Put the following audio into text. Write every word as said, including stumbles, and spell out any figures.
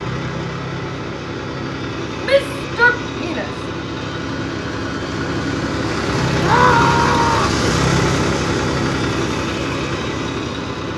Mister Penis!